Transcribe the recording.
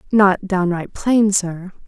Not downright plain, sir.